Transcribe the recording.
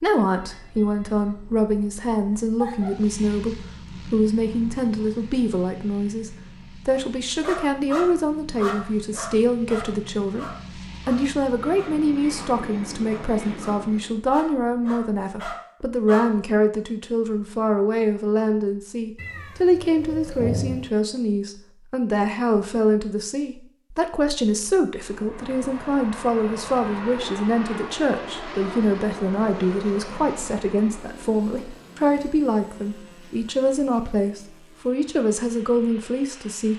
Now what?" he went on, rubbing his hands and looking at Miss Noble, who was making tender little beaver-like noises. "There shall be sugar candy always on the table for you to steal and give to the children, and you shall have a great many new stockings to make presents of, and you shall darn your own more than ever." But the ram carried the two children far away over land and sea, till he came to the Thracian Chersonese, and there Hal fell into the sea. That question is so difficult that he was inclined to follow his father's wishes and enter the church, though you know better than I do that he was quite set against that formerly. Try to be like them, each of us in our place, for each of us has a golden fleece to seek